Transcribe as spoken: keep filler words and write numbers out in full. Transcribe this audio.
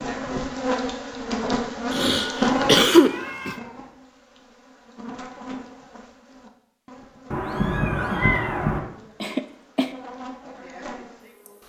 (no speech)